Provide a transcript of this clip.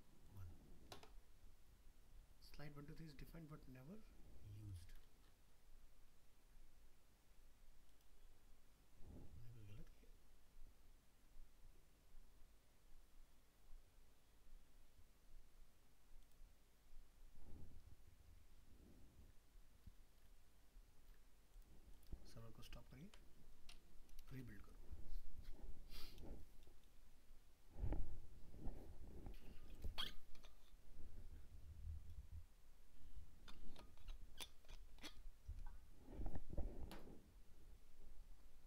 Slide 1, 2, 3 is defined but never used. Server को stop करिए, rebuild करो।